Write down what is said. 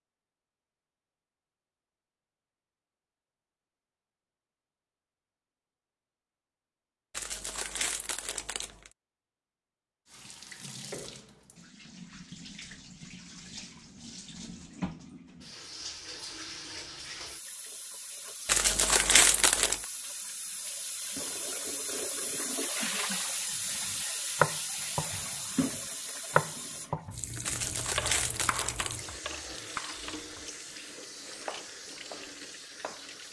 (no speech)